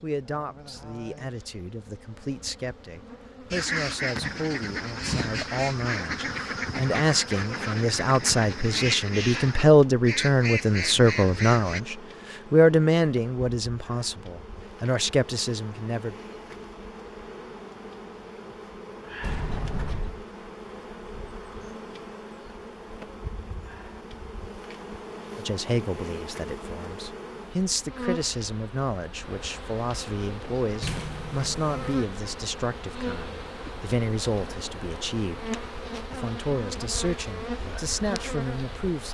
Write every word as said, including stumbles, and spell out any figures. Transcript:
We adopt the attitude of the complete skeptic, placing ourselves wholly outside all knowledge, and asking from this outside position to be compelled to return within the circle of knowledge. We are demanding what is impossible, and our skepticism can never... such as Hegel believes that it forms. Hence the criticism of knowledge, which philosophy employs, must not be of this destructive kind, if any result is to be achieved. If Fontoras to search him, to snatch from him the proofs